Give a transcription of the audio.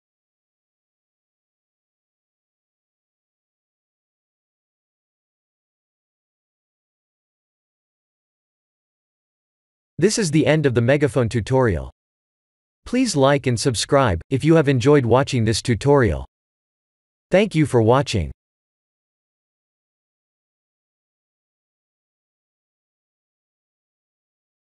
This is the end of the Megaphone tutorial. Please like and subscribe if you have enjoyed watching this tutorial. Thank you for watching.